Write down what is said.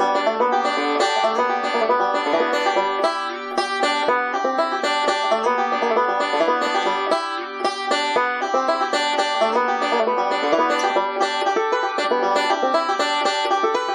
(no speech)